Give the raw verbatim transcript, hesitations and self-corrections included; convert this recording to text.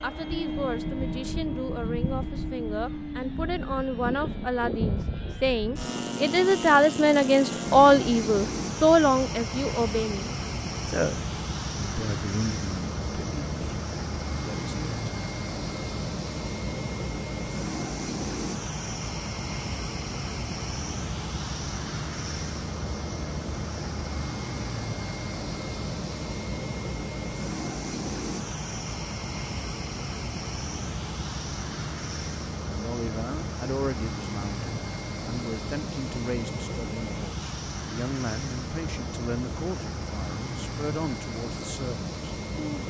After these words, the magician drew a ring of his finger and put it on one of Aladdin's, saying, "It is a talisman against all evil, so long as you obey me." So, you have the ring in your pocket now. What is next? And Oliver had already dismounted, and were attempting to raise the struggling horse. The young man, impatient to learn the cause of the firing, spurred on towards the servants.